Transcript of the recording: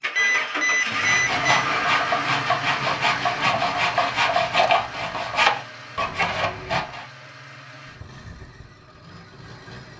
(no speech)